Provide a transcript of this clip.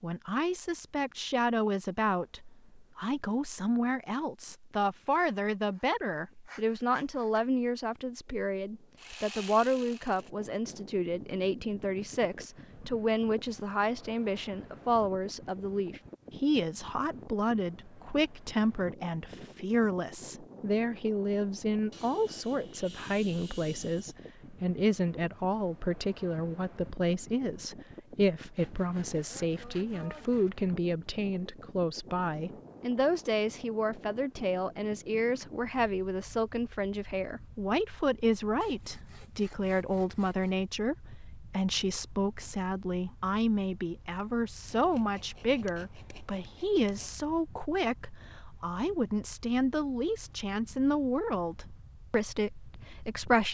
When I suspect Shadow is about, I go somewhere else. The farther, the better. But it was not until 11 years after this period that the Waterloo Cup was instituted in 1836, to win which is the highest ambition of followers of the Leaf. He is hot-blooded, quick-tempered, and fearless. There he lives in all sorts of hiding places, and isn't at all particular what the place is, if it promises safety and food can be obtained close by. In those days he wore a feathered tail, and his ears were heavy with a silken fringe of hair. Whitefoot is right, declared Old Mother Nature, and she spoke sadly. I may be ever so much bigger, but he is so quick, I wouldn't stand the least chance in the world. Expression